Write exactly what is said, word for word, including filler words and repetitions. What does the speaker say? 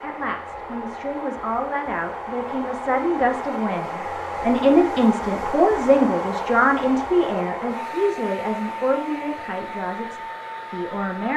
At last, when the string was all let out, there came a sudden gust of wind, and in an instant poor Zingle was drawn into the air as easily as an ordinary kite draws its feet or a